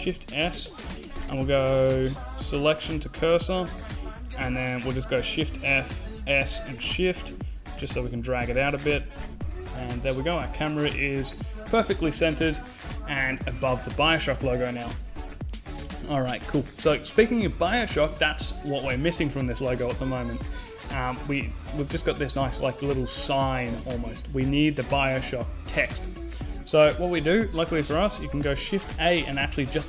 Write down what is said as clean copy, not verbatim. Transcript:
Shift S, and we'll go selection to cursor, and then we'll just go Shift F, S, and Shift, just so we can drag it out a bit. And there we go, our camera is perfectly centered and above the BioShock logo now. Alright, cool. So speaking of BioShock, that's what we're missing from this logo at the moment. We've just got this nice like little sign almost. We need the BioShock text. So what we do, luckily for us, you can go Shift A and actually just